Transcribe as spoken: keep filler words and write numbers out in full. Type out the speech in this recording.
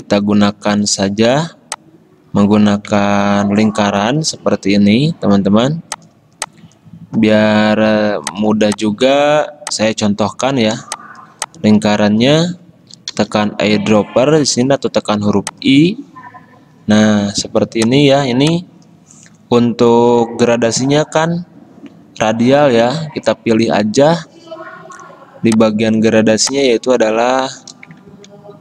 Kita gunakan saja menggunakan lingkaran seperti ini, teman-teman. Biar mudah juga saya contohkan ya. Lingkarannya tekan eyedropper di sini atau tekan huruf I. Nah, seperti ini ya. Ini untuk gradasinya kan radial ya. Kita pilih aja di bagian gradasinya, yaitu adalah